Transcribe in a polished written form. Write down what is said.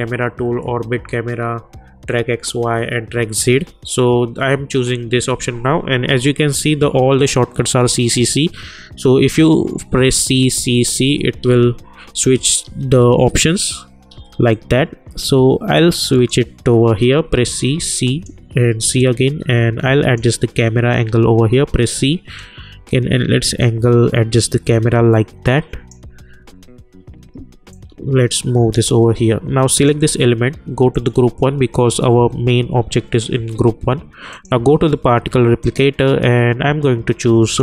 camera tool, orbit camera, track XY and track Z. So I am choosing this option now, and as you can see all the shortcuts are CCC. So if you press CCC, it will switch the options like that. So I'll switch it over here, press C and C again, and I'll adjust the camera angle over here, press C and let's adjust the camera like that. Let's move this over here. Now select this element, go to the group 1 because our main object is in group 1. Now go to the particle replicator and I'm going to choose